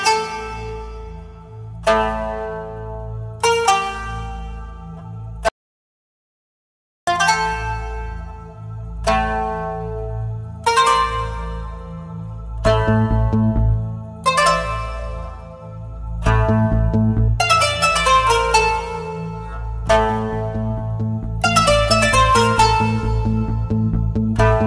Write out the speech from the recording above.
(no speech)